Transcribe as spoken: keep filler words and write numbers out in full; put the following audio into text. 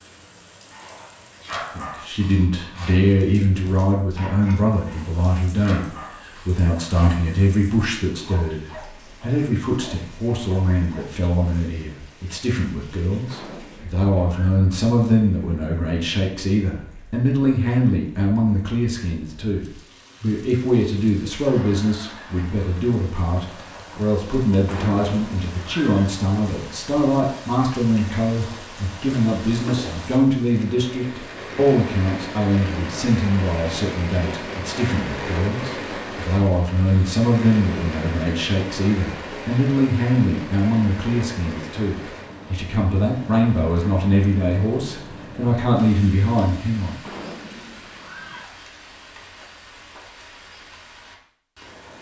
She didn't dare even to ride with her own brother in the light of day, without starting at every bush that stirred, at every footstep, horse or man, that fell on her ear. It's different with girls, though I've known some of them that were no great shakes either, and middling handly among the clearskins too. But if we're to do the swell business, we'd better do it apart, or else put an advertisement into the Turon Star that Starlight, Marston and Co. have given up business and going to leave the district, all accounts owing to be sent in by a certain date. It's different with girls, though I've known some of them that were no great shakes either, and middling handly among the clearskins too. If you come to that, Rainbow is not an everyday horse, and I can't leave him behind, can I?